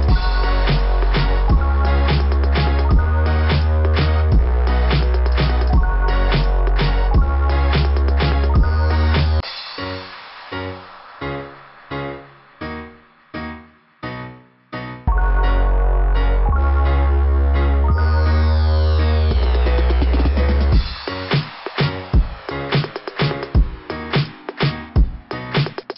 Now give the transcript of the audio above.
(no speech)